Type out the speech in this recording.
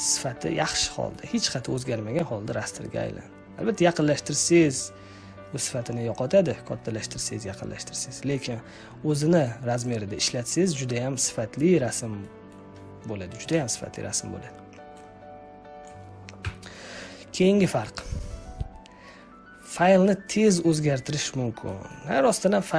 sifati yaxshi holda, hech qanday o'zgarmagan holda rasterga aylandi. Albatta yaqinlashtirsangiz bu sifatini yo'qotadi, kattalashtirsangiz, yaqinlashtirsangiz, lekin o'zini razmerida ishlatsangiz juda ham sifatli rasm bo'ladi, juda ham sifatli rasm bo'ladi. Keyingi farq. Faylni tez o'zgartirish mumkin. Rostdan ham